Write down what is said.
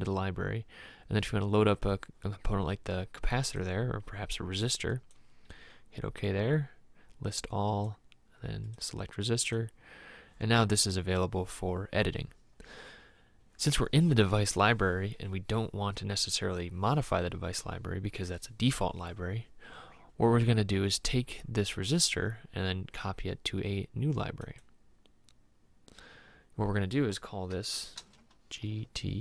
to the library. And then if you want to load up a component like the capacitor there, or perhaps a resistor, hit OK there, list all, and then select resistor. And now this is available for editing. Since we're in the device library and we don't want to necessarily modify the device library because that's a default library, what we're going to do is take this resistor and then copy it to a new library. What we're going to do is call this GT